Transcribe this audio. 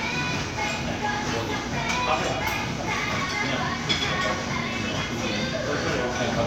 (no speech)